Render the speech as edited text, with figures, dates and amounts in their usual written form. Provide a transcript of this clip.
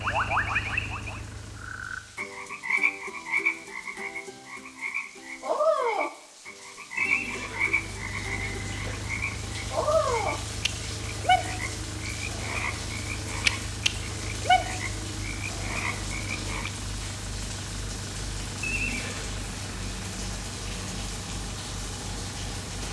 (no speech)